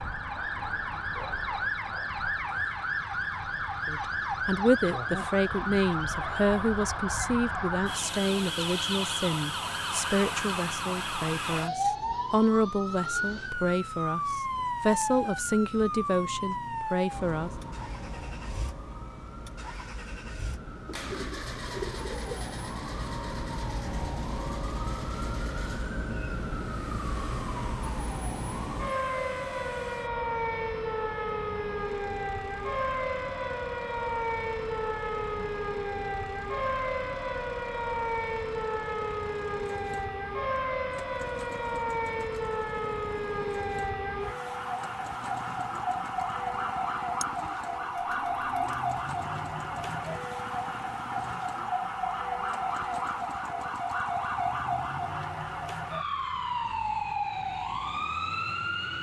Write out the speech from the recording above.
and with it the fragrant names of her who was conceived without stain of original sin. Spiritual vessel, pray for us. Honourable vessel, pray for us. Vessel of singular devotion, pray for us.